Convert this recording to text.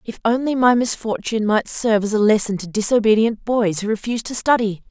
If only my misfortune might serve as a lesson to disobedient boys who refuse to study.